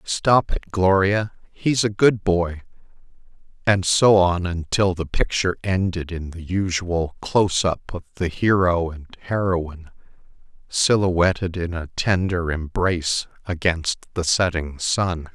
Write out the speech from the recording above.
"Stop it, Gloria. He's a good boy." And so on until the picture ended in the usual close-up of the hero and heroine, silhouetted in a tender embrace against the setting sun.